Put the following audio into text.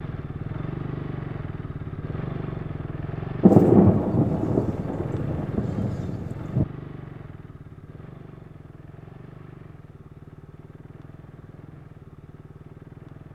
(no speech)